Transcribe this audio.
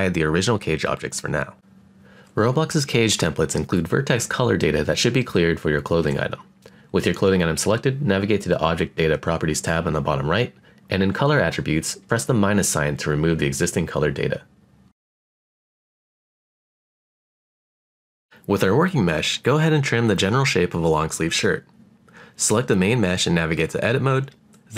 hide the original cage objects for now. Roblox's cage templates include vertex color data that should be cleared for your clothing item. With your clothing item selected, navigate to the Object Data Properties tab on the bottom right, and in Color Attributes, press the minus sign to remove the existing color data. With our working mesh, go ahead and trim the general shape of a long sleeve shirt. Select the main mesh and navigate to Edit Mode,